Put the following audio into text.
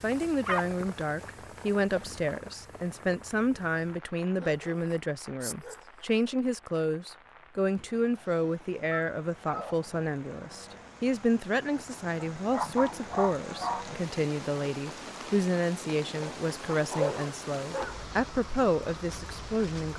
Finding the drawing room dark, he went upstairs and spent some time between the bedroom and the dressing room, changing his clothes, going to and fro with the air of a thoughtful somnambulist. "He has been threatening society with all sorts of horrors," continued the lady, whose enunciation was caressing and slow. "Apropos of this explosion in